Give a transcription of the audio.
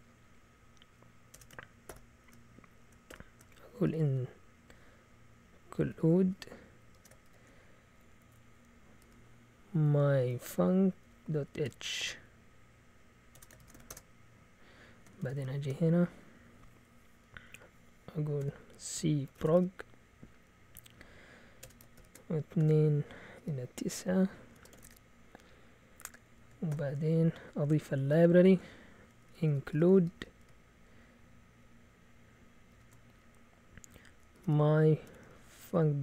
أقول include myfunc.h. بعدين أجي هنا أقول cprog 2 إلى 9، وبعدين أضيف اللايبراري include myfunc